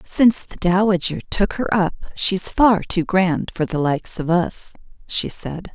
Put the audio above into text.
"Since the Dowager took her up, she's far too grand for the likes of us," she said.